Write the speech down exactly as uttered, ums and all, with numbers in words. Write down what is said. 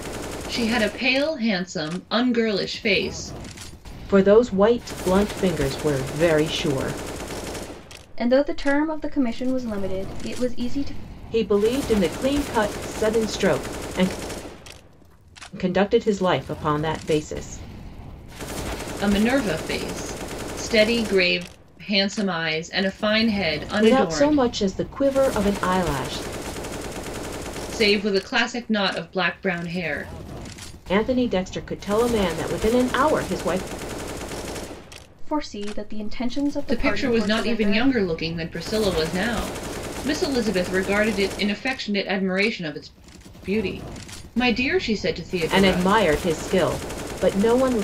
She had a pale, handsome, ungirlish face. For those white, blunt fingers were very sure. And though the term of the commission was limited, it was easy to... He believed in the clean-cut, sudden stroke, and conducted his life upon that basis. A Minerva face, steady, grave, handsome eyes, and a fine head unadorned. Without so much as the quiver of an eyelash. Save with a classic knot of black-brown hair. Anthony Dexter could tell a man that within an hour his wife... foresee that the intentions of the, the picture was not even younger looking than Priscilla was now. Miss Elizabeth regarded it in affectionate admiration of its beauty. "My dear," she said to Theodora, and admired his skill, but no one